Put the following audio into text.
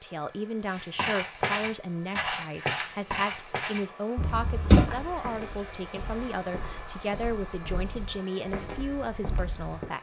detail, even down to shirts, collars, and neckties, had packed in his own pockets several articles taken from the other, together with the jointed jimmy and a few of his personal effects.